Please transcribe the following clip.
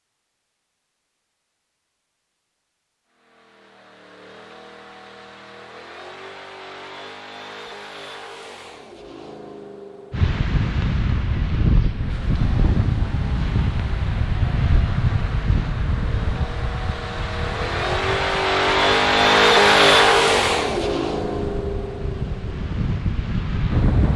(no speech)